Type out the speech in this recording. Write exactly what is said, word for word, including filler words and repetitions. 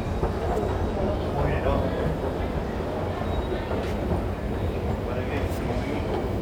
(no speech)